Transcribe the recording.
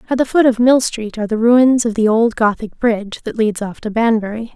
At the foot of Mill Street are the ruins of the old Gothic bridge that leads off to Banbury.